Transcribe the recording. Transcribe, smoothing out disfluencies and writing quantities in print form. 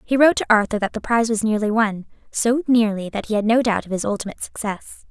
He wrote to Arthur that the prize was nearly won, so nearly that he had no doubt of his ultimate success.